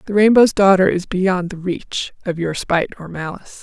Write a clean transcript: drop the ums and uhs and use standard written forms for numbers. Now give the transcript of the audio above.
The Rainbow's Daughter is beyond the reach of your spite or malice.